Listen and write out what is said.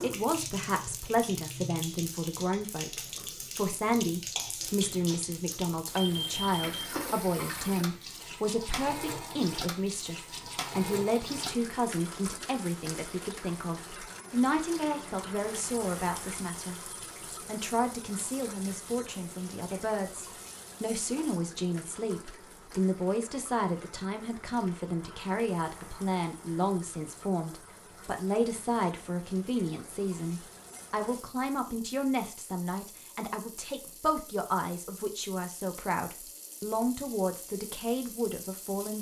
It was perhaps pleasanter for them than for the grown folk, for Sandy, Mr. and Mrs. MacDonald's only child, a boy of 10, was a perfect imp of mischief, and he led his 2 cousins into everything that he could think of. The Nightingale felt very sore about this matter, and tried to conceal her misfortune from the other birds. No sooner was Jean asleep than the boys decided the time had come for them to carry out a plan long since formed, but laid aside for a convenient season. "I will climb up into your nest some night, and I will take both your eyes, of which you are so proud, long towards the decayed wood of a fallen